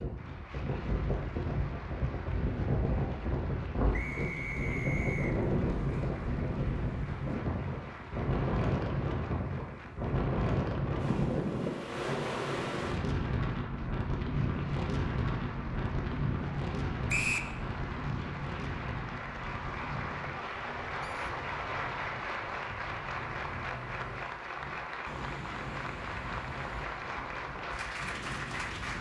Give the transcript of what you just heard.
(no speech)